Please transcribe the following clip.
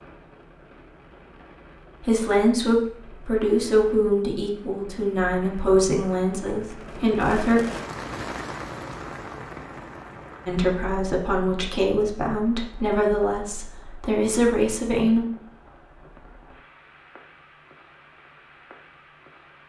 His lance would produce a wound equal to 9 opposing lances, and Arthur enterprise upon which Kay was bound. Nevertheless, there is a race of animals